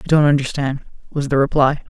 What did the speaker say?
"Don't understand," was the reply.